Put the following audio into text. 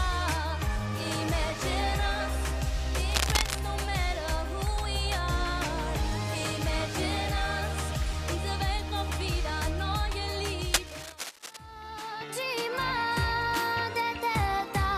(no speech)